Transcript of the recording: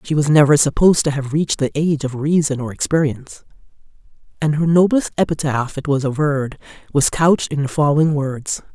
She was never supposed to have reached the age of reason or experience. And her noblest epitaph, it was averred, was couched in the following words: